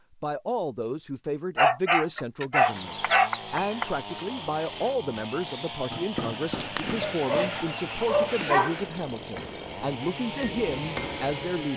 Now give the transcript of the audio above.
by all those who favored a vigorous central government, and practically by all the members of the party in Congress which was forming in support of the measures of Hamilton and looking to him as their leader.